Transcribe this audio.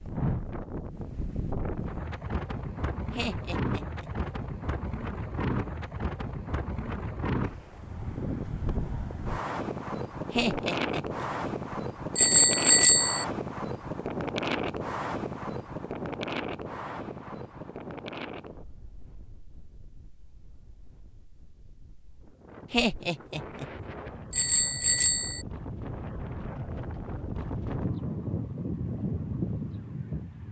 (no speech)